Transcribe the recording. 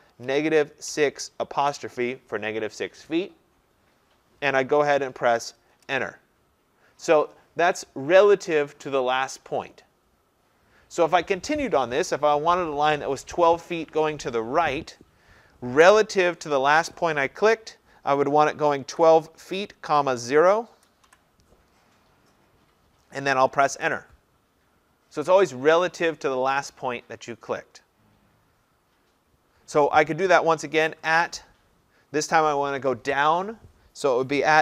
-6' for -6 feet. And I go ahead and press enter. So that's relative to the last point. So if I continued on this, if I wanted a line that was 12 feet going to the right, relative to the last point I clicked, I would want it going 12 feet, 0, and then I'll press enter. So it's always relative to the last point that you clicked. So I could do that once again at, this time I want to go down, so it would be at